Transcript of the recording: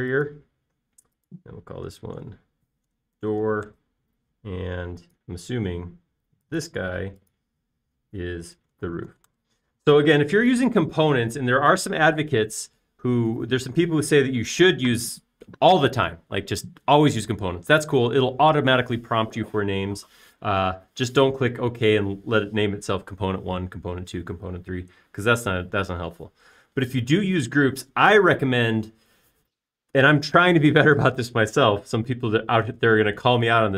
interior. And we'll call this one door. And I'm assuming this guy is the roof. So again, if you're using components, and there are some advocates there's some people who say that you should use all the time, like just always use components. That's cool. It'll automatically prompt you for names. Just don't click OK and let it name itself component 1, component 2, component 3, because that's not helpful. But if you do use groups, I recommend, and I'm trying to be better about this myself. Some people that out there are going to call me out on this.